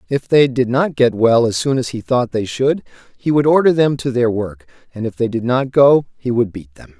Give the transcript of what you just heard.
If they did not get well as soon as he thought they should, he would order them to their work, and if they did not go, he would beat them.